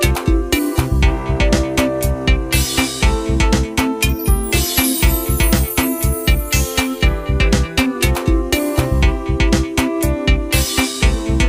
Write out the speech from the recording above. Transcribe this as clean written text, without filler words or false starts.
(no speech)